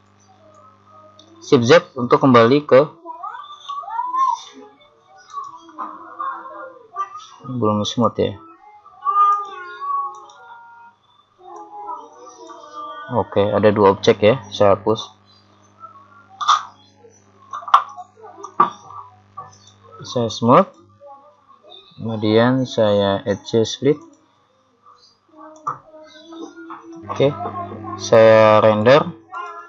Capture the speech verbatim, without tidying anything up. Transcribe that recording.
Shift Z untuk kembali ke, belum smooth ya. Oke, ada dua objek ya, saya hapus. Saya smooth, kemudian saya edge split. Oke, saya render.